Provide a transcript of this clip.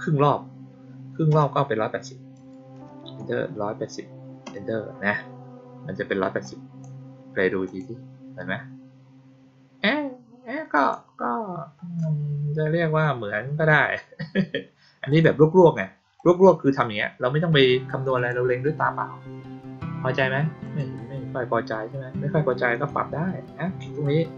ครึ่งรอบก็เป็น180 enter 180 enter นะมันจะเป็น180ไปดูทีสิเห็นไหมก็จะเรียกว่าเหมือนก็ได้ อันนี้แบบลวกๆไงลวกคือทำอย่างเงี้ยเราไม่ต้องไปคำนวณอะไรเราเล็งด้วยตาเปล่าพอใจไหมไม่ค่อยพอใจใช่ไหมไม่ค่อยพอใจก็ปรับได้นะตรงนี้